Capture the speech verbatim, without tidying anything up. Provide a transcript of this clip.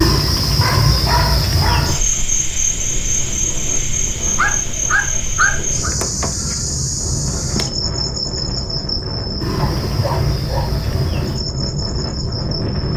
(no speech)